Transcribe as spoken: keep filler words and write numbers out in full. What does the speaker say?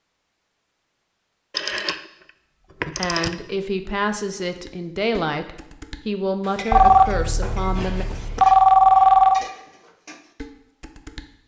And if he passes it in daylight, he will mutter a curse upon the man.